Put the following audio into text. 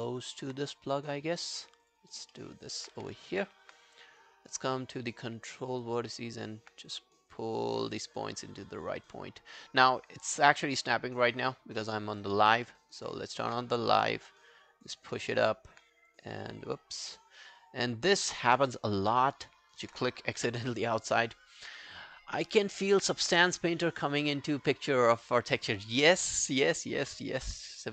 close to this plug, I guess. Let's do this over here. Let's come to the control vertices and just pull these points into the right point. Now it's actually snapping right now because I'm on the live. So let's turn on the live, just push it up, and whoops. And this happens a lot. You click accidentally outside. I can feel Substance Painter coming into picture of our texture. Yes.